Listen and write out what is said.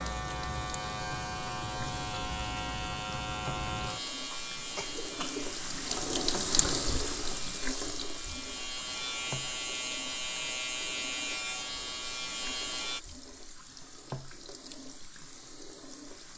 (no speech)